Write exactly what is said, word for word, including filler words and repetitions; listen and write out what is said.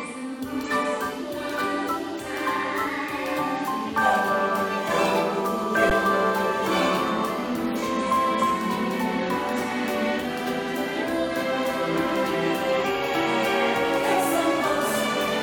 (no speech)